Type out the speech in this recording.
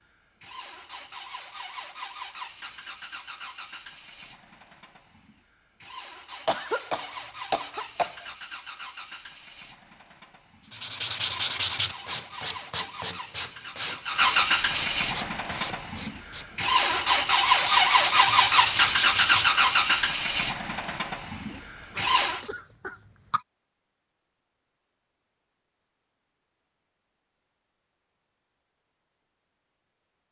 (no speech)